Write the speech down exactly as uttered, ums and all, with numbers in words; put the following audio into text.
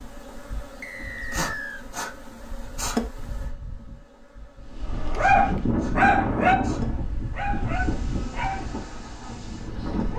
(no speech)